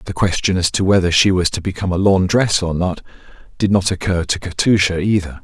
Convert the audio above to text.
The question as to whether she was to become a laundress or not did not occur to Katusha either.